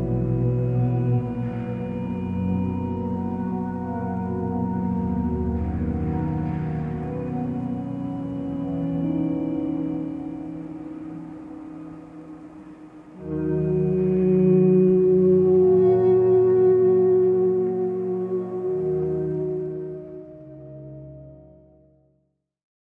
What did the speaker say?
(no speech)